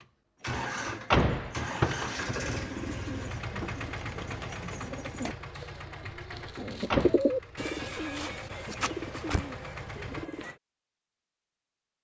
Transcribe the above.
(no speech)